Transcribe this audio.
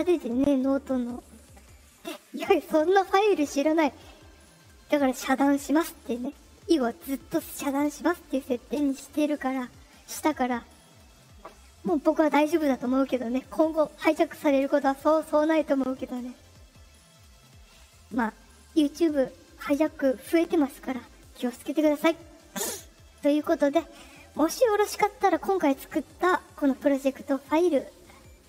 マジでね、ノートの。いや、そんなファイル知らない。だから遮断しますってね。以後はずっと遮断しますっていう設定にしたから、もう僕は大丈夫だと思うけどね。今後、ハイジャックされることはそうないと思うけどね。まあ、YouTube、ハイジャック増えてますから、気をつけてください。ということで、もしよろしかったら今回作ったこのプロジェクトファイル、